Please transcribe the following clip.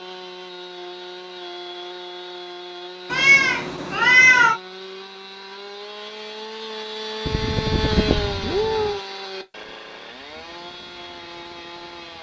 (no speech)